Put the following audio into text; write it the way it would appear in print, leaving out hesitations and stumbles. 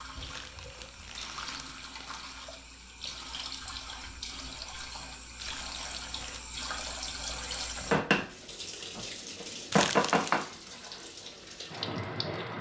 (no speech)